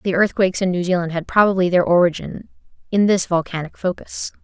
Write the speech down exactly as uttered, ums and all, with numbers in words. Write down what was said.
The earthquakes in New Zealand had probably their origin in this volcanic focus.